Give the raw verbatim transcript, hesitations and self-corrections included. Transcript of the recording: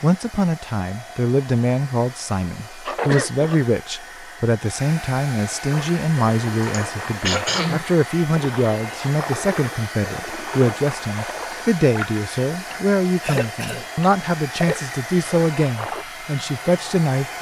Once upon a time, there lived a man called Simon, who was very rich, but at the same time as stingy and miserly as he could be. After a few hundred yards, he met the second confederate, who addressed him. "Good day, dear sir. Where are you coming from? I'll not have the chances to do so again." And she fetched a knife